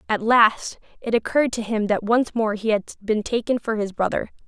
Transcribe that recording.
At last, it occurred to him that once more he had been taken for his brother.